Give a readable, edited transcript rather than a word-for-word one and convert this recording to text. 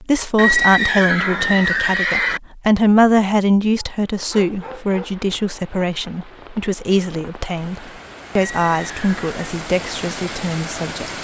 This forced Aunt Helen to return to Caddagat, and her mother had induced her to sue for a judicial separation, which was easily obtained. Joe's eyes twinkled as he dexterously turned the subject.